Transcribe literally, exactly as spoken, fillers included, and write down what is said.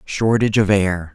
Shortage of air.